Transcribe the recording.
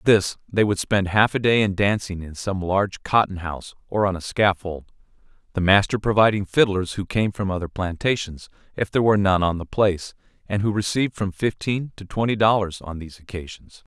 This, they would spend half a day in dancing in some large cotton house or on a scaffold, the master providing fiddlers who came from other plantations, if there were none on the place, and who received from $15 to $20 on these occasions.